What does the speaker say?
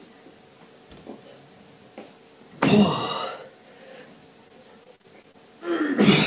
(no speech)